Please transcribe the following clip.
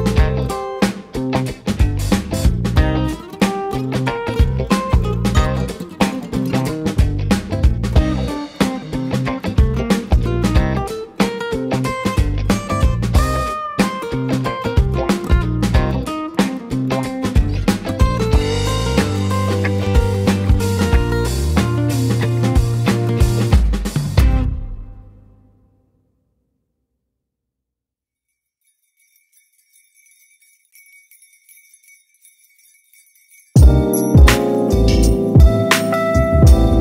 (no speech)